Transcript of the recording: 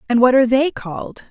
And what are they called?